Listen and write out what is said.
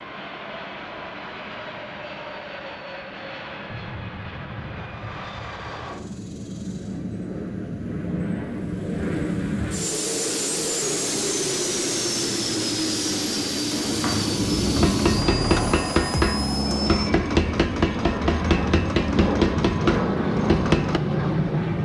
(no speech)